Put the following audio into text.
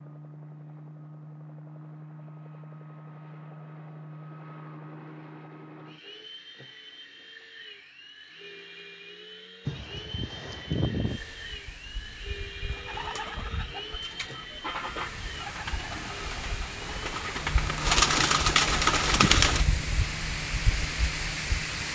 (no speech)